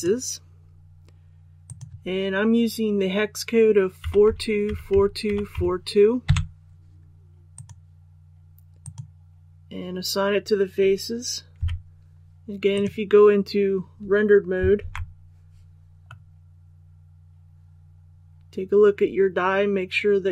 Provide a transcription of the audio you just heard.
and I'm using the hex code of 424242 and assign it to the faces. Again, if you go into rendered mode, take a look at your die, make sure that